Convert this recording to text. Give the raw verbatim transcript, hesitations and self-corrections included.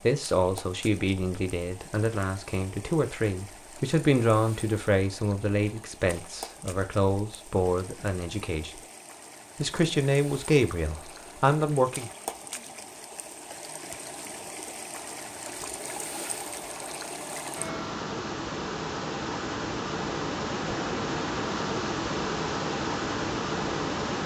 This also she obediently did, and at last came to two or three, which had been drawn to defray some of the late expense of her clothes, board, and education. His Christian name was Gabriel, and on working